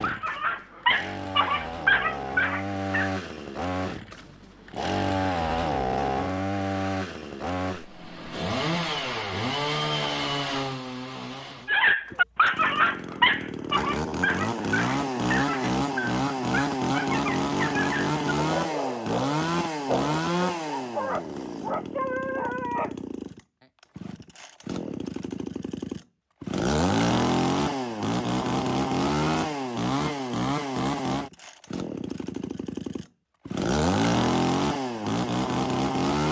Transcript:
(no speech)